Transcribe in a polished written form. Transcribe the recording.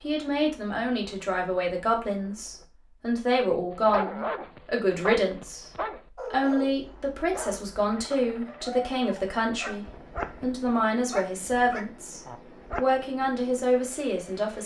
He had made them only to drive away the goblins, and they were all gone. A good riddance. Only the princess was gone too, to the king of the country, and the miners were his servants, working under his overseers and officers.